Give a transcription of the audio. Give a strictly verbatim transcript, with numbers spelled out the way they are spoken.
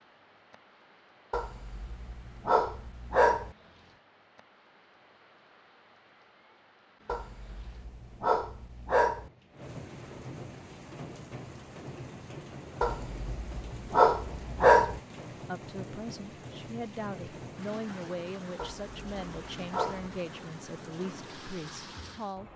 Up to the present, she had doubted, knowing the way in which such men would change their engagements at the least caprice. Paul,